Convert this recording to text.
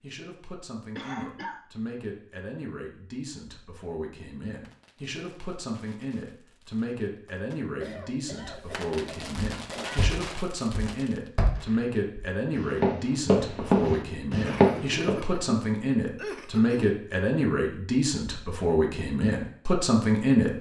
He should have put something in it to make it, at any rate, decent before we came in. He should have put something in it to make it, at any rate, decent before we came in. He should have put something in it to make it, at any rate, decent before we came in. He should have put something in it to make it, at any rate, decent before we came in. Put something in it